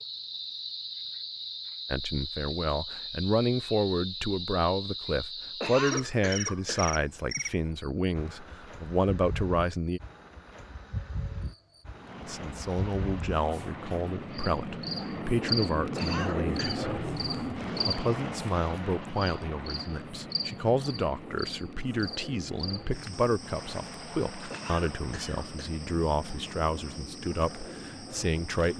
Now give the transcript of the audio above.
in farewell, and running forward to a brow of the cliff, fluttered his hands at his sides like fins or wings of one about to rise in the air. And Solenoble Jowl recalled a prelate, patron of arts in the Middle Ages. A pleasant smile broke quietly over his lips. She calls the doctor Sir Peter Teasel and picks buttercups off the quilt. He nodded to himself as he drew off his trousers and stood up, saying tritely,